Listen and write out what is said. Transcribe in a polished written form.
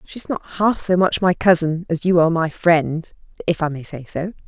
She's not half so much my cousin as you are my friend, if I may say so.